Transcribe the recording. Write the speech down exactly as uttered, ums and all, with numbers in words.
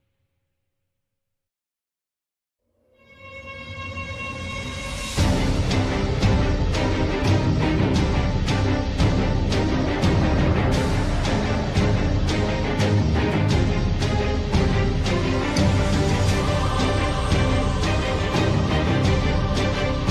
(no speech)